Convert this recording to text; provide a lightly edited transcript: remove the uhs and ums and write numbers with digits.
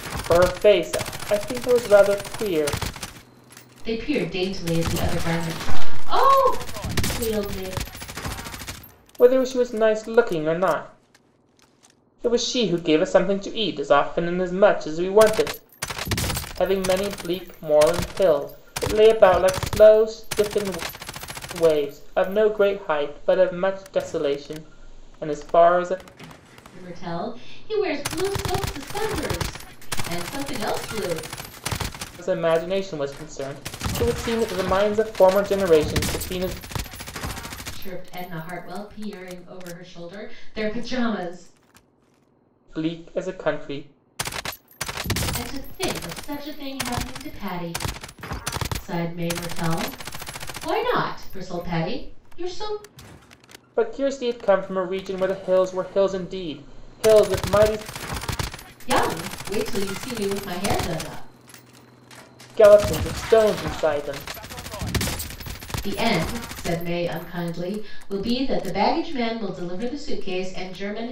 For her face, I think it was rather queer. They peered daintily at the other garments. Oh! Squealed Nick. Whether she was nice looking or not, it was she who gave us something to eat as often and as much as we wanted. Having many bleak moorland hills, it lay about like slow, stiffened waves, of no great height, but of much desolation, and as far as tell, he wears blue silk suspenders, and something else blue. As imagination was concerned, it would seem that the minds of former generations between his chirped Edna Hartwell, peering over her shoulder, their pajamas. Bleak as a country. And to think of such a thing happening to Patty, sighed Mae Mertelle. Why not? Bristled Patty. You're so... But Kirsty had come from a region where the hills were hills indeed. Hills with mighty... Young! Wait till you see me with my hair done up. Skeletons with stones inside them. The end, said Mae unkindly, will be that the baggage man will deliver the suitcase and German